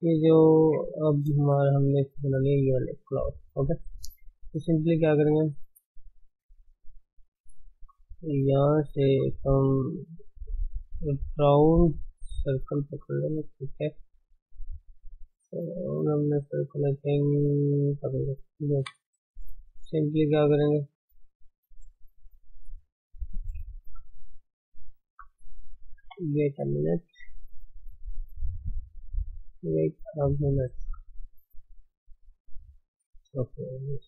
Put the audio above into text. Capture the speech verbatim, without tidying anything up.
ये जो अब हमारा हमने बनानी है ये वाले क्लाउड। ओके, तो सिंपली क्या करेंगे, यहाँ से हम राउंड सर्कल पकड़ लेंगे। ठीक है, तो हमने सर्कल आई थिंक पकड़ लिया। सिंपली क्या करेंगे, wait a minute, wait a minute. Okay,